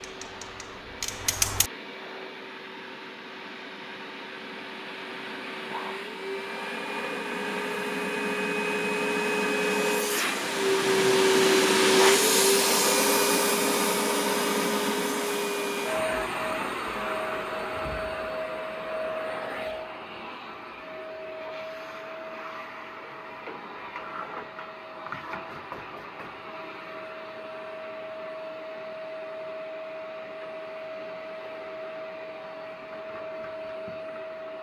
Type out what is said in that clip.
(no speech)